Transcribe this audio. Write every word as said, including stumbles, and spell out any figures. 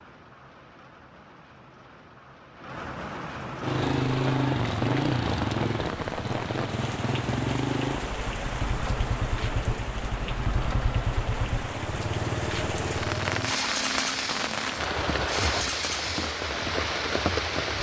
(no speech)